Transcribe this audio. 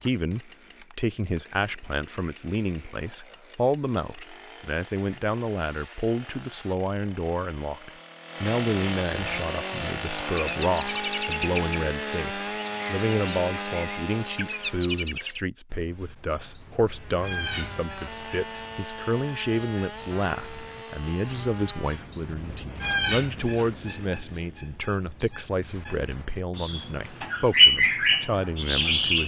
Stephen, taking his ash plant from its leaning place, hauled them out, and as they went down the ladder, pulled to the slow iron door and lock. An elderly man shot up and made the spur of rock, a glowing red face. Living in a bog swamp, eating cheap food and the streets paved with dust, horse dung and consumptive spits, his curling shaven lips laughed, and the edges of his white glittering teeth. Lunged towards his messmates, in turn a thick slice of bread impaled on his knife, spoke to them, chiding them into his